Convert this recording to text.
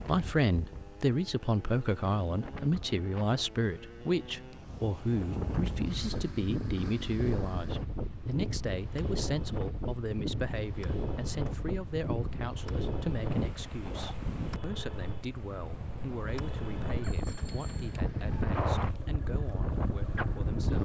My friend, there is upon Pocock Island a materialized spirit, which, or who, refuses to be dematerialized. The next day they were sensible of their misbehaviour, and sent 3 of their old counsellors to make an excuse. Most of them did well, and were able to repay him what he had advanced, and go on working for themselves.